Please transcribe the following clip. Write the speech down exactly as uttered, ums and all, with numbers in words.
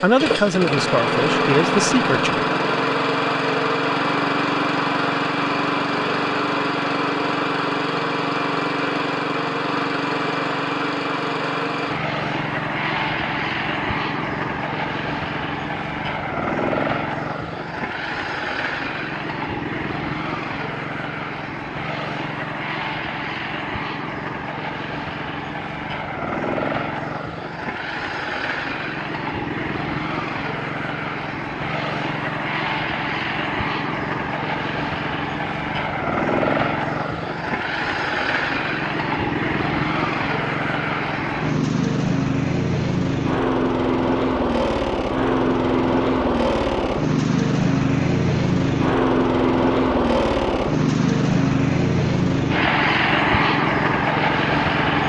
Another cousin of the starfish is the sea urchin.